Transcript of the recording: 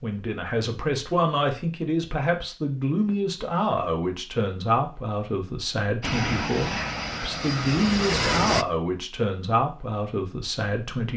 When dinner has oppressed one, I think it is perhaps the gloomiest hour which turns up out of the sad 24. Perhaps the gloomiest hour which turns up out of the sad 24.